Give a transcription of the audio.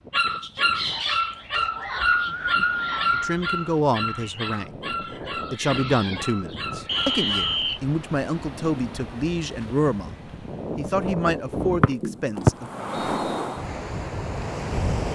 Trim can go on with his harangue. It shall be done in 2 minutes. Second year, in which my Uncle Toby took Liege and Roermond, he thought he might afford the expense of